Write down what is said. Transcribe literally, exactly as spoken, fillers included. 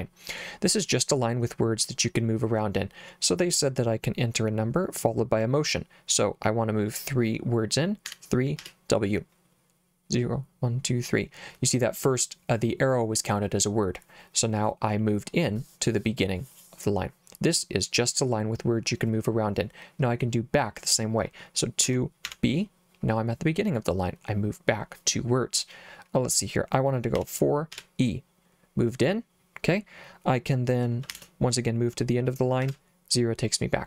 This is just a line with words that you can move around in. So they said that I can enter a number followed by a motion. So I want to move three words in, three, W. Zero, one, two, three. You see that first, uh, the arrow was counted as a word. So now I moved in to the beginning of the line. This is just a line with words you can move around in. Now I can do back the same way. So two, B. Now I'm at the beginning of the line. I moved back two words. Oh, let's see here. I wanted to go four, E. Moved in. Okay. I can then once again move to the end of the line. Zero takes me back.